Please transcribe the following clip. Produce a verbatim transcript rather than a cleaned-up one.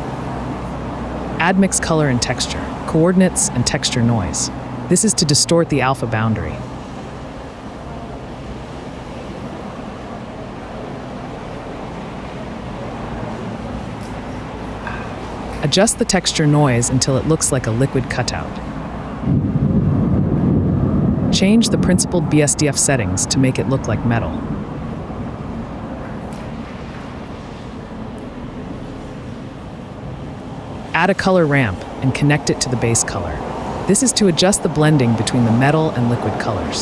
Add mix color and texture, coordinates and texture noise. This is to distort the alpha boundary. Adjust the texture noise until it looks like a liquid cutout. Change the principled B S D F settings to make it look like metal. Add a color ramp and connect it to the base color. This is to adjust the blending between the metal and liquid colors.